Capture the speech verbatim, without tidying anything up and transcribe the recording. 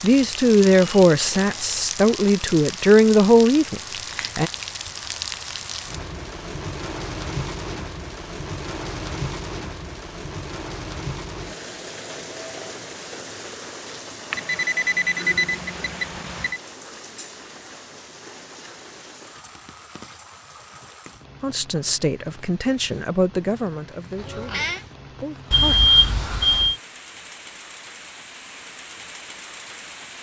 These two, therefore, sat stoutly to it during the whole evening. And constant state of contention about the government of their children. Both parties